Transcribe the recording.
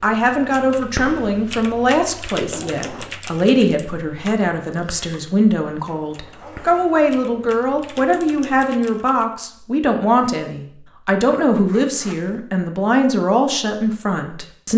I haven't got over trembling from the last place yet." A lady had put her head out of an upstairs window and called, "Go away, little girl, whatever you have in your box, we don't want any. I don't know who lives here, and the blinds are all shut in front.